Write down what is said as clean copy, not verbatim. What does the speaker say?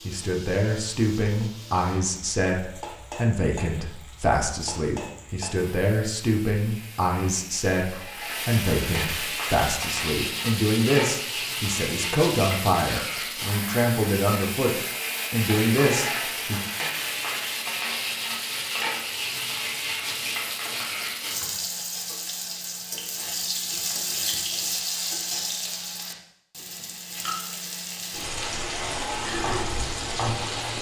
He stood there, stooping, eyes set and vacant, fast asleep. He stood there, stooping, eyes set and vacant, fast asleep. In doing this, he set his coat on fire and trampled it underfoot. In doing this,